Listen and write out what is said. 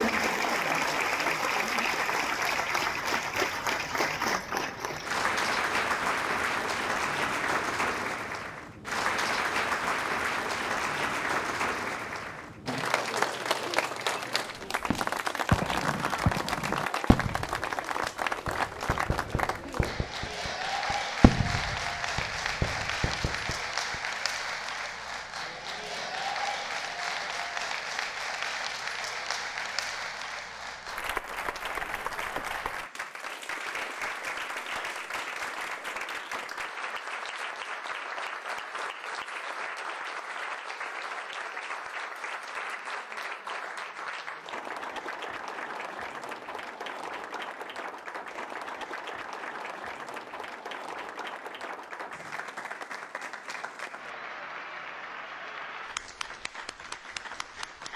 (no speech)